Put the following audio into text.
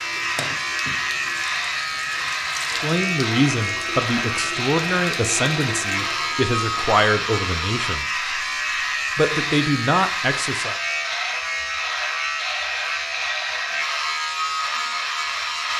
Explain the reason of the extraordinary ascendancy it has acquired over the nation, but that they do not exercise